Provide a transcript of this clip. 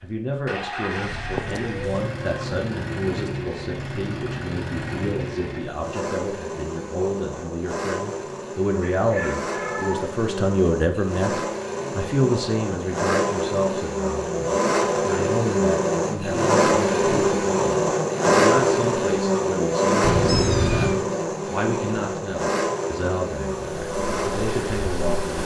Have you never experienced for anyone that sudden and irresistible sympathy which made you feel as if the object of it had been your old and familiar friend, though in reality it was the first time you had ever met? I feel the same as regards yourself, said Ralph. I know that you have not some place where we see why we cannot tell, as Al they should take a walk.